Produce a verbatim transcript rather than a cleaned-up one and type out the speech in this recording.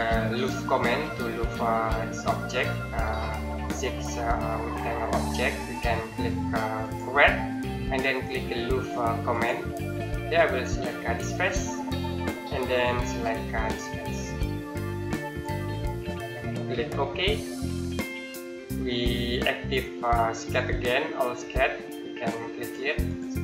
uh, loop command to loop uh, this object. Uh, six uh, rectangle object, we can click uh, create and then click the loop uh, command. There I will select uh, this face and then select uh, this face. Click OK. We active uh, scat again, all scat. We can click it.